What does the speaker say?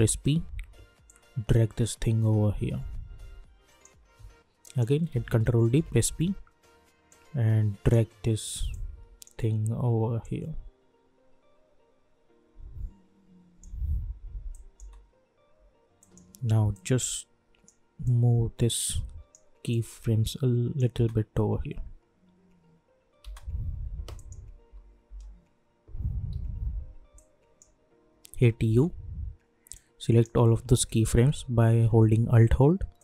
press P, drag this thing over here. Again hit Ctrl D, press P and drag this thing over here. Now just move this keyframes a little bit over here. Hit U, select all of those keyframes by holding Alt Hold